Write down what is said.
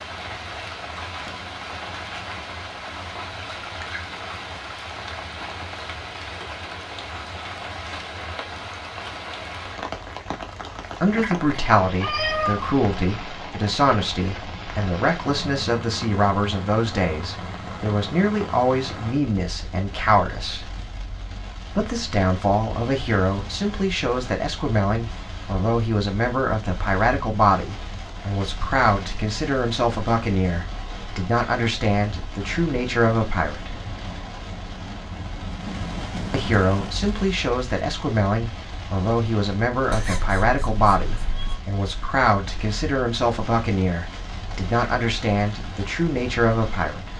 Under the brutality, the cruelty, the dishonesty, and the recklessness of the sea robbers of those days, there was nearly always meanness and cowardice. But this downfall of a hero simply shows that Esquemeling, although he was a member of the piratical body, and was proud to consider himself a buccaneer, did not understand the true nature of a pirate. A hero simply shows that Esquemeling, although he was a member of the piratical body, and was proud to consider himself a buccaneer, did not understand the true nature of a pirate.